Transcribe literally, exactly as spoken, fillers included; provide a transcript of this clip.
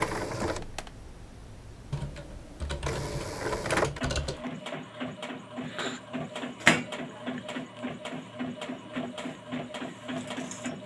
(no speech)